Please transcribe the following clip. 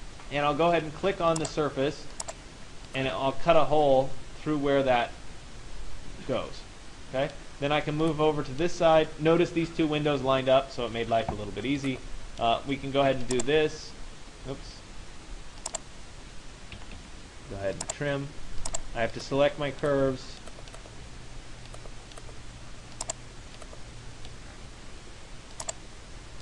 and I'll go ahead and click on the surface, and I'll cut a hole through where that goes. Okay? Then I can move over to this side. Notice these two windows lined up, so it made life a little bit easy. We can go ahead and do this. Oops. Go ahead and trim. I have to select my curves.